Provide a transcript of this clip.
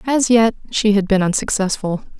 As yet, she had been unsuccessful.